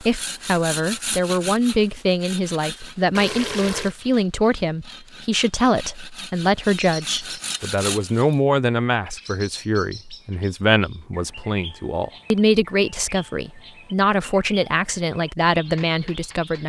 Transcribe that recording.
If, however, there were one big thing in his life that might influence her feeling toward him, he should tell it, and let her judge. But that it was no more than a mask for his fury, and his venom was plain to all. He'd made a great discovery, not a fortunate accident like that of the man who discovered